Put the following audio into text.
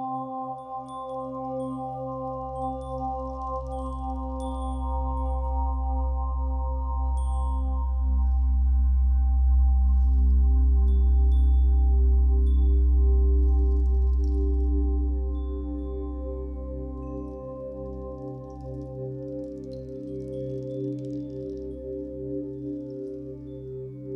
(no speech)